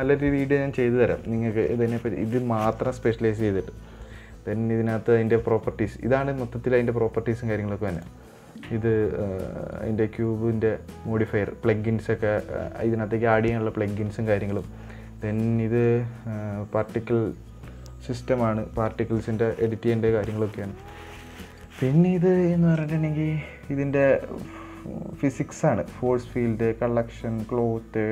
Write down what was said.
നല്ലൊരു വീഡിയോ ഞാൻ ചെയ്തു തരാം നിങ്ങൾക്ക് ഇതിനെപ്പറ്റി. ഇത് മാത്രം സ്പെഷ്യലൈസ് ചെയ്തിട്ട് പിന്നെ ഇതിനകത്ത് അതിൻ്റെ പ്രോപ്പർട്ടീസ്, ഇതാണ് മൊത്തത്തിൽ അതിൻ്റെ പ്രോപ്പർട്ടീസും കാര്യങ്ങളൊക്കെ തന്നെ. ഇത് അതിൻ്റെ ക്യൂബിൻ്റെ മോഡിഫയർ പ്ലഗിൻസൊക്കെ ഇതിനകത്തേക്ക് ആഡ് ചെയ്യാനുള്ള പ്ലഗിൻസും കാര്യങ്ങളും. ദെൻ ഇത് പാർട്ടിക്കിൾ സിസ്റ്റമാണ്, പാർട്ടിക്കിൾസിൻ്റെ എഡിറ്റ് ചെയ്യേണ്ട കാര്യങ്ങളൊക്കെയാണ്. പിന്നെ ഇത് എന്ന് പറഞ്ഞിട്ടുണ്ടെങ്കിൽ ഇതിൻ്റെ ഫിസിക്സാണ്, ഫോഴ്സ് ഫീൽഡ്, കളക്ഷൻ, ക്ലോത്ത്,